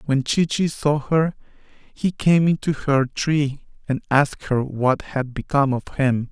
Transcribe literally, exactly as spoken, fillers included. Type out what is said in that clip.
When Chi-Chi saw her, he came into her tree and asked her what had become of him.